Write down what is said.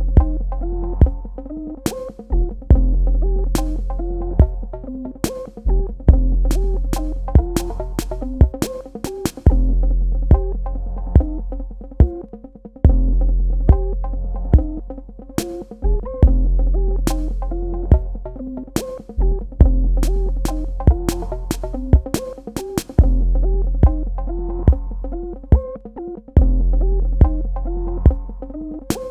(no speech)